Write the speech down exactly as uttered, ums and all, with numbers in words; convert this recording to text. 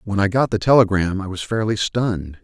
When I got the telegram, I was fairly stunned.